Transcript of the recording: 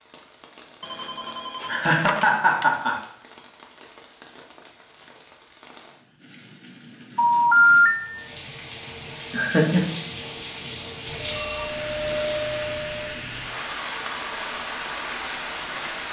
(no speech)